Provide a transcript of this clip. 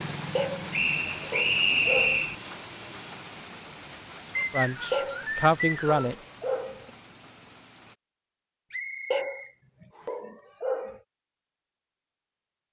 Ranch, carving granite.